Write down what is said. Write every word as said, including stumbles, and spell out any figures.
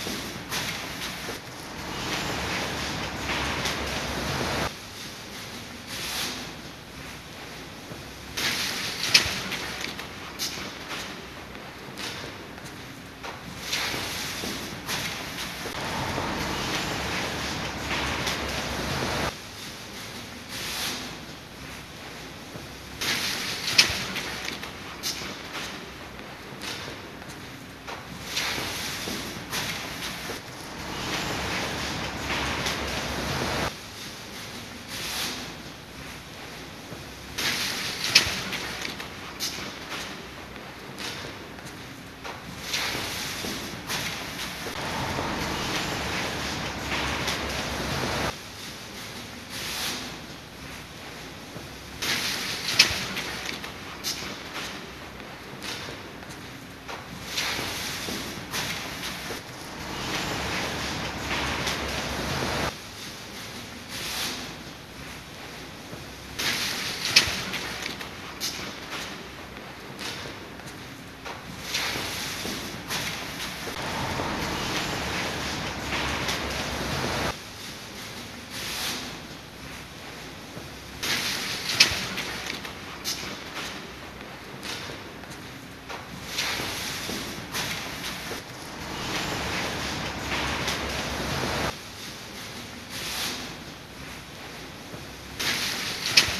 (no speech)